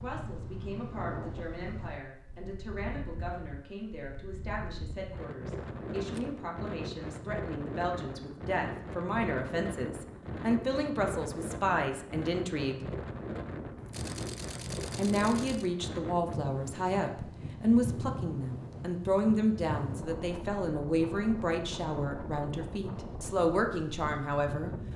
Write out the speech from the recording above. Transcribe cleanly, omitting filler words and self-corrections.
Brussels became a part of the German Empire, and a tyrannical governor came there to establish his headquarters, issuing proclamations threatening the Belgians with death for minor offenses, and filling Brussels with spies and intrigue. And now he had reached the wallflowers high up, and was plucking them and throwing them down so that they fell in a wavering bright shower round her feet. Slow working charm, however,